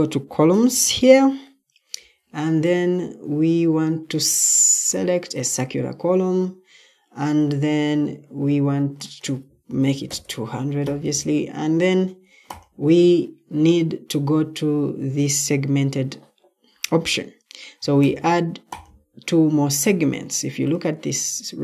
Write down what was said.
Go to columns here, and then we want to select a circular column, and then we want to make it 200 obviously, and then we need to go to this segmented option. So we add 2 more segments. If you look at this